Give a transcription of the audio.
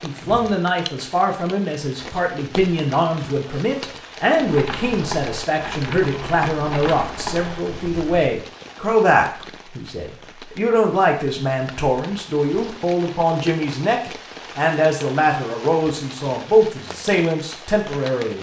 He flung the knife as far from him as his partly pinioned arms would permit, and with keen satisfaction heard it clatter on the rocks several feet away. "Crobat," he said, "you don't like this man Torrance, do you?" Hold upon Jimmy's neck, and as the latter arose he saw both his assailants temporarily